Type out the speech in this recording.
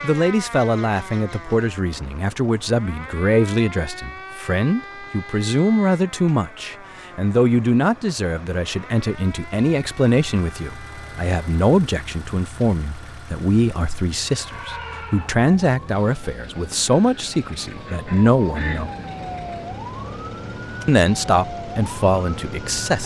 The ladies fell a-laughing at the porter's reasoning, after which Zabid gravely addressed him. "Friend, you presume rather too much, and though you do not deserve that I should enter into any explanation with you, I have no objection to inform you that we are 3 sisters, who transact our affairs with so much secrecy that no one knows." And then stop and fall into excessive